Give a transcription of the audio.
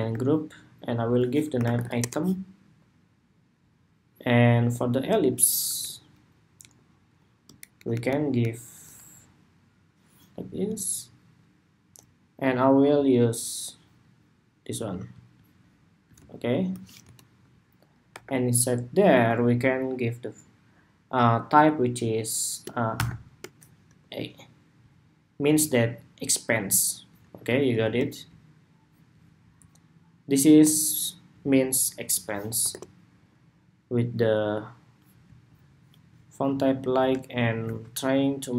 group, and I will give the name item. And for the ellipse, we can give like this, and I will use this one. Okay, and inside there we can give the type, which is means that expands. Okay, you got it. This is means expands with the font type like, and trying to